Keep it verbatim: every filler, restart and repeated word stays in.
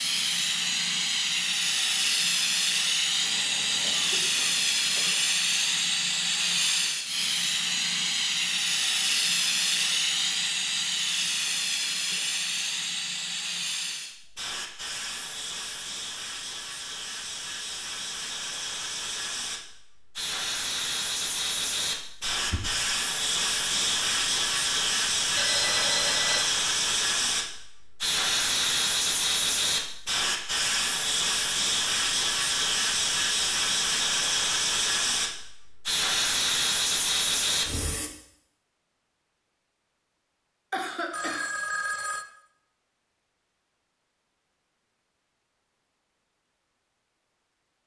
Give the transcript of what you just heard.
(no speech)